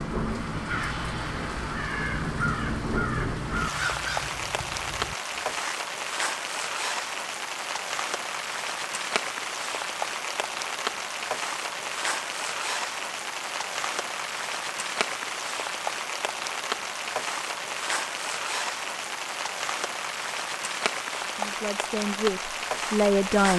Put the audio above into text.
Blood-stained roof lay a dying